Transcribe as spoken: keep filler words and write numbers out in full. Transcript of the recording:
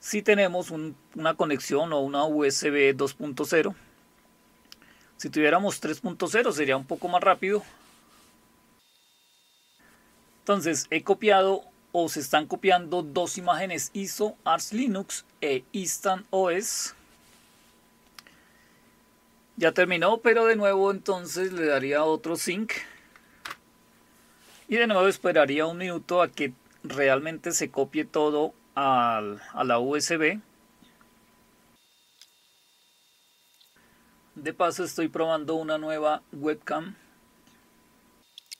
Si tenemos un, una conexión o una U S B dos punto cero. Si tuviéramos tres punto cero sería un poco más rápido. Entonces he copiado o se están copiando dos imágenes I S O, Arch Linux e Instant O S. Ya terminó, pero de nuevo entonces le daría otro sync. Y de nuevo esperaría un minuto a que realmente se copie todo al, a la U S B. De paso estoy probando una nueva webcam.